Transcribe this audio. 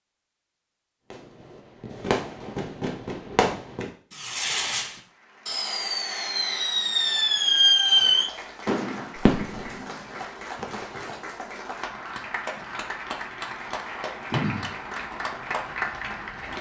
(no speech)